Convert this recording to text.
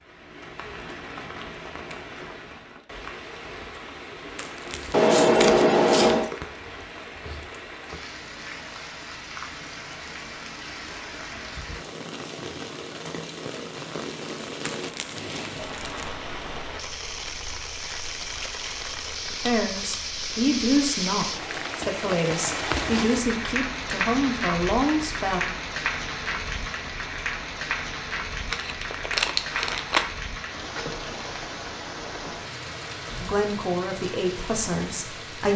Fares, ye do's not, said Philetus. Ye do's keep to home for a long spell. Glencore of the 8th Hussars,